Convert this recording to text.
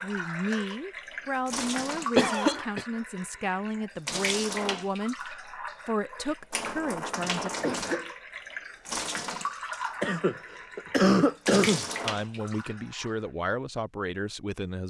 Me? Growled the miller, raising his countenance and scowling at the brave old woman, for it took courage for him to speak. Time when we can be sure that wireless operators within a